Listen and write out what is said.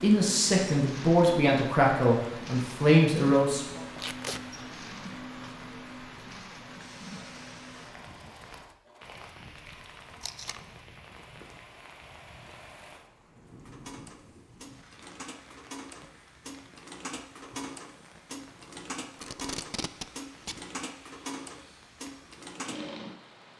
In a second, the boards began to crackle and flames arose.